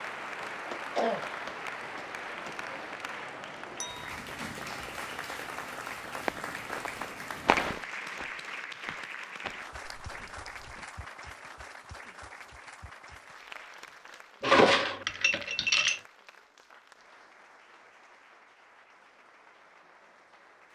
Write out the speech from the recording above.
(no speech)